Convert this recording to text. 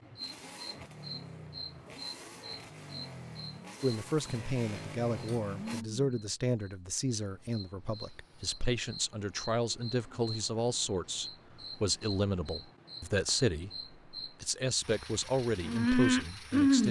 who in the first campaign of the Gallic War had deserted the standard of the Caesar and the Republic. His patience under trials and difficulties of all sorts was illimitable. That city, its aspect was already imposing and extended.